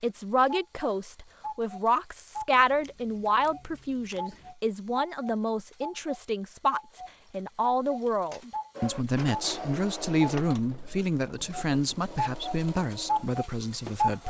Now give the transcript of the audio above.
Its rugged coast, with rocks scattered in wild profusion, is one of the most interesting spots in all the world. When they met, and rose to leave the room, feeling that the two friends might perhaps be embarrassed by the presence of a third